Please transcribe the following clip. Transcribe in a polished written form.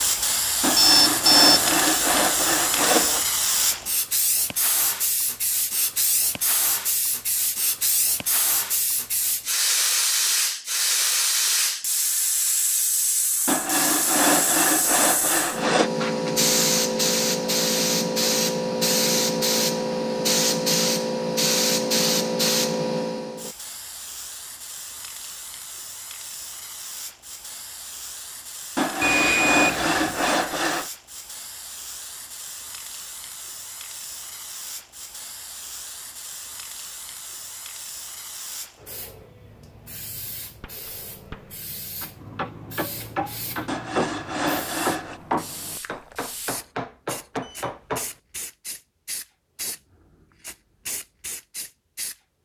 (no speech)